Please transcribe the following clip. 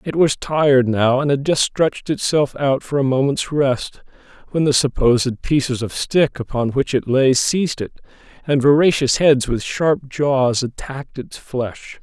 It was tired now and had just stretched itself out for a moment's rest, when the supposed pieces of stick upon which it lay seized it, and voracious heads with sharp jaws attacked its flesh.